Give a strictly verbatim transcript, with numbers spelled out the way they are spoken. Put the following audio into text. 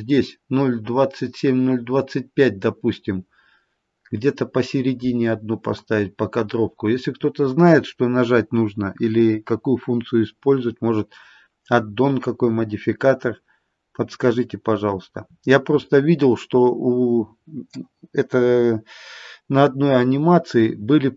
здесь ноль двадцать семь ноль двадцать пять, допустим. Где-то посередине одну поставить покадровку. Если кто-то знает, что нажать нужно или какую функцию использовать, может аддон, какой модификатор, подскажите, пожалуйста. Я просто видел, что у это на одной анимации были